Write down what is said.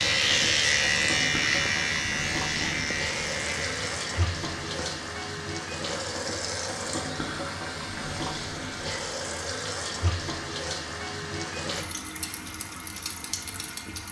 (no speech)